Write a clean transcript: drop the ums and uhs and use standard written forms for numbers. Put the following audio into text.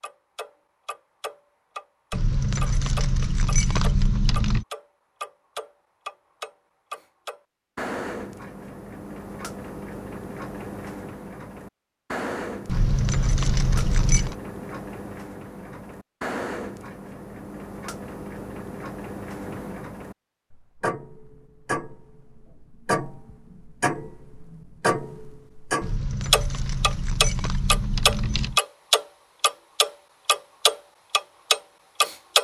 (no speech)